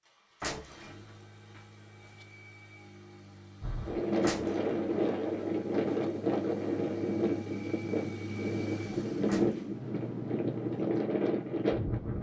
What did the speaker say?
(no speech)